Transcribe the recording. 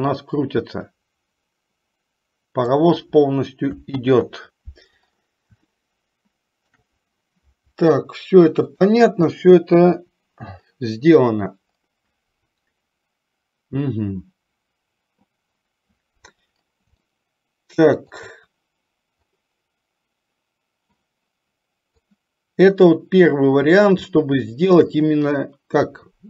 у нас крутятся. Паровоз полностью идет. Так, все это понятно, все это сделано. Угу. Так. Это вот первый вариант, чтобы сделать именно как